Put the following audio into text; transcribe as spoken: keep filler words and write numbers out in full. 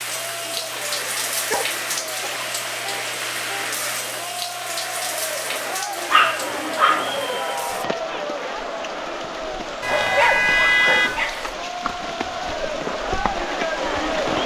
(no speech)